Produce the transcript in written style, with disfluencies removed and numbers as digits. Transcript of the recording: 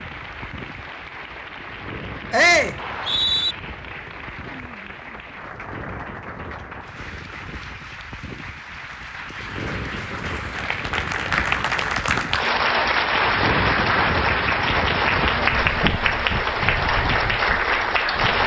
Hey!